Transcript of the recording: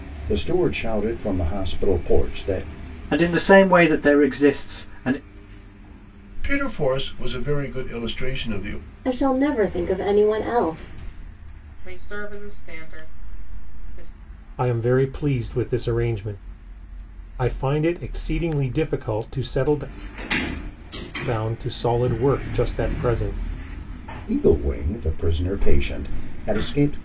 The steward shouted from the hospital porch that, and in the same way that there exists an... Peter Force was a very good illustration of you. I shall never think of anyone else. May serve as a standard. I am very pleased with this arrangement. I find it exceedingly difficult to settle down to solid work just at present. Eagle Wing, the prisoner patient, had escaped